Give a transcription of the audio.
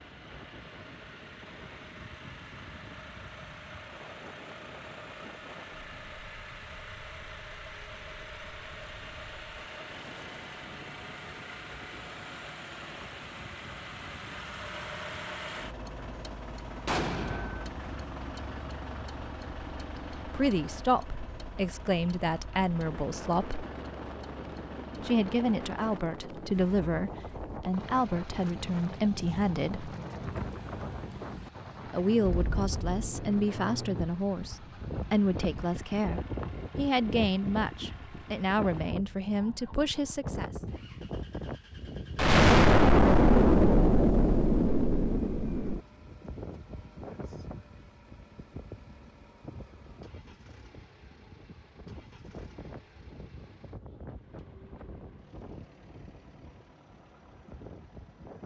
"Prithee stop," exclaimed that admirable slop. She had given it to Albert to deliver, and Albert had returned empty handed. A wheel would cost less and be faster than a horse, and would take less care. He had gained much. It now remained for him to push his success.